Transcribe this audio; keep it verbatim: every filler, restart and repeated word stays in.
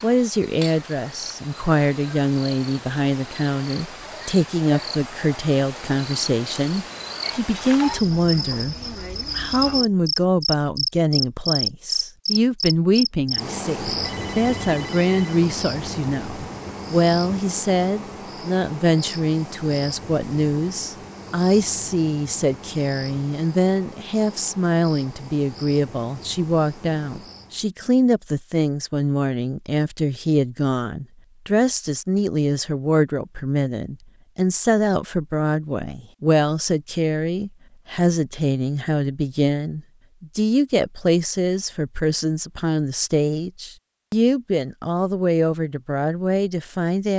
"What is your address?" inquired a young lady behind the counter, taking up the curtailed conversation. He began to wonder how one would go about getting a place. "You've been weeping, I see. That's our grand resource, you know." "Well," he said, not venturing to ask what news. "I see," said Carrie, and then, half smiling to be agreeable, she walked out. She cleaned up the things one morning after he had gone, dressed as neatly as her wardrobe permitted, and set out for Broadway. "Well," said Carrie, hesitating how to begin, "do you get places for persons upon the stage?" "You've been all the way over to Broadway to find